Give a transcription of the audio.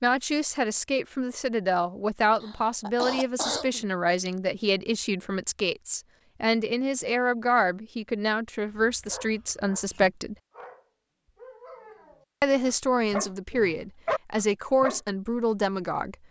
Malchus had escaped from the citadel without the possibility of a suspicion arising that he had issued from its gates, and in his Arab garb he could now traverse the streets unsuspected by the historians of the period as a coarse and brutal demagogue,